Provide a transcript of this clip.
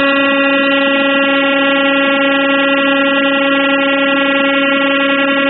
(no speech)